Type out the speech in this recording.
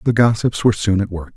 The gossips were soon at work.